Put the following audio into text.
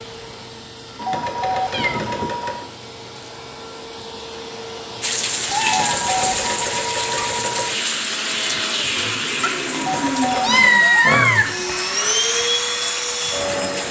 (no speech)